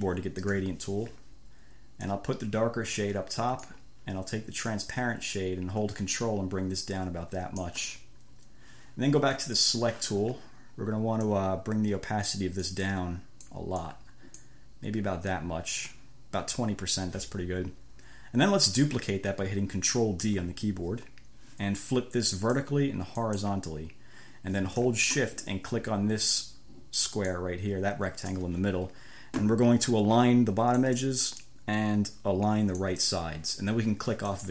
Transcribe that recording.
board to get the gradient tool, and I'll put the darker shade up top, and I'll take the transparent shade and hold Control and bring this down about that much. And then go back to the select tool. We're going to want to bring the opacity of this down a lot, maybe about that much, about 20%, that's pretty good. And then let's duplicate that by hitting Control D on the keyboard and flip this vertically and horizontally, and then hold Shift and click on this square right here, that rectangle in the middle, and we're going to align the bottom edges and align the right sides, and then we can click off